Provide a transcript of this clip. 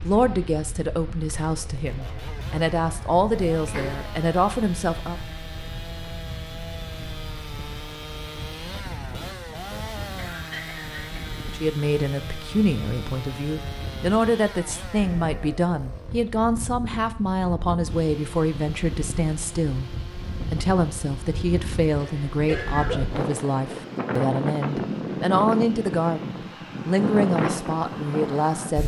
Lord de Guest had opened his house to him, and had asked all the Dales there, and had offered himself up. She had made in a pecuniary point of view, in order that this thing might be done. He had gone some half-mile upon his way before he ventured to stand still, and tell himself that he had failed in the great object of his life, without an end, and on into the garden, lingering on the spot where he had last said